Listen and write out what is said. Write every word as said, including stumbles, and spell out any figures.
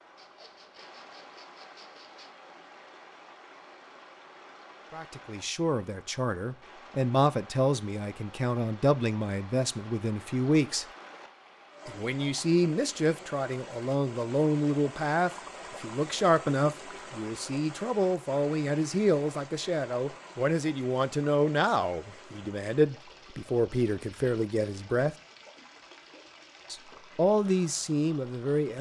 Practically sure of that charter, and Moffat tells me I can count on doubling my investment within a few weeks. When you see mischief trotting along the lone little path, if you look sharp enough, you'll see trouble following at his heels like a shadow. What is it you want to know now? He demanded, before Peter could fairly get his breath. All these seem of the very